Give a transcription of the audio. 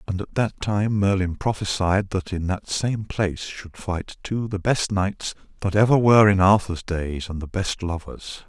And at that time Merlin prophesied that in that same place should fight two the best knights that ever were in Arthur's days, and the best lovers.